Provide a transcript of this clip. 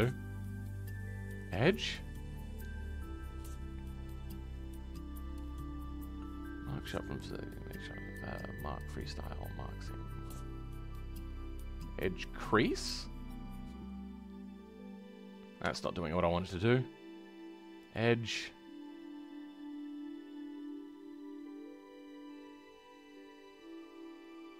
Edge? Mark shot from Mark freestyle, Mark sim. Edge crease? That's not doing what I wanted to do. Edge.